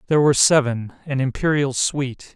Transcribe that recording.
There were 7, an imperial suite,